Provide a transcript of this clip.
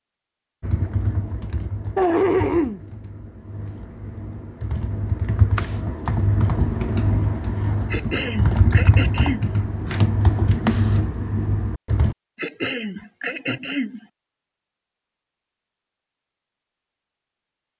(no speech)